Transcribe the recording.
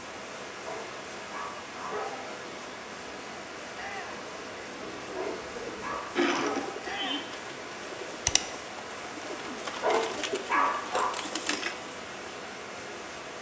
(no speech)